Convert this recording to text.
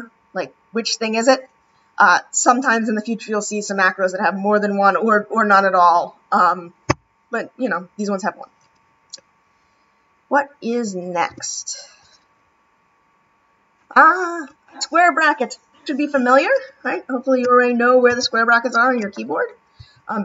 like which thing is it. Sometimes in the future you'll see some macros that have more than one or none at all. But, you know, these ones have one. What is next? Square brackets. Should be familiar, right? Hopefully you already know where the square brackets are on your keyboard.